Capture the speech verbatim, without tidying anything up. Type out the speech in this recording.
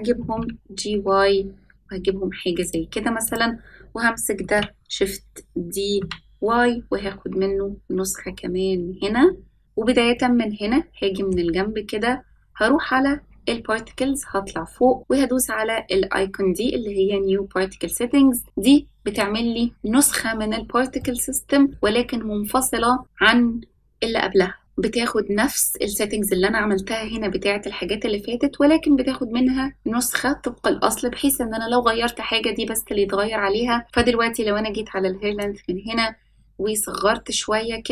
هجيبهم جي واي وهجيبهم حاجة زي كده مثلا، وهمسك ده شيفت دي واي وهاخد منه نسخة كمان هنا. وبداية من هنا هاجي من الجنب كده، هروح على البارتيكلز، هطلع فوق وهدوس على الايكون دي اللي هي نيو بارتيكل سيتنجز. دي بتعمل لي نسخة من البارتيكل سيستم ولكن منفصلة عن اللي قبلها، بتاخد نفس السيتنجز اللي انا عملتها هنا بتاعه الحاجات اللي فاتت، ولكن بتاخد منها نسخه طبق الاصل، بحيث ان انا لو غيرت حاجه دي بس اللي يتغير عليها. فدلوقتي لو انا جيت على الهير لينث من هنا وصغرت شويه